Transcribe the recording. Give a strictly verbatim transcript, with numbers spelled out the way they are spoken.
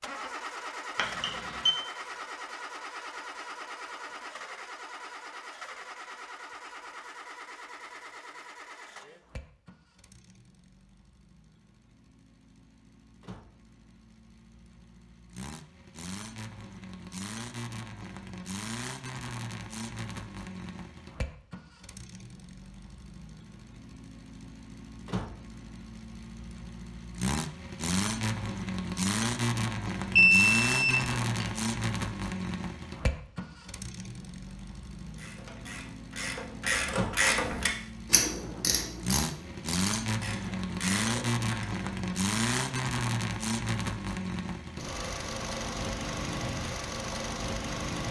(no speech)